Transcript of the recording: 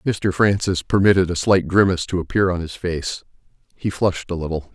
Mr. Francis permitted a slight grimace to appear on his face. He flushed a little.